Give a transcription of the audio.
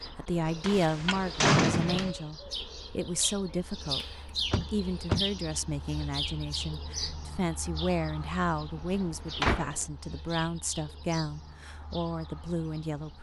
at the idea of Margaret as an angel. It was so difficult, even to her dressmaking imagination, to fancy where and how the wings would be fastened to the brown stuff gown, or the blue and yellow